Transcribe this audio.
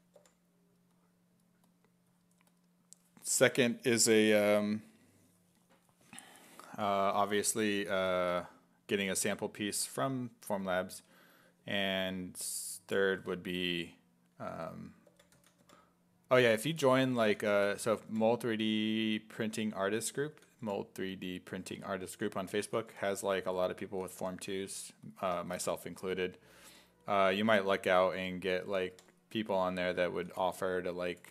Second is a obviously getting a sample piece from Formlabs, and third would be oh yeah, if you join like so Mold 3D Printing Artist Group, Mold 3D Printing Artist Group on Facebook has like a lot of people with Form 2s, myself included. You might luck out and get like people on there that would offer to like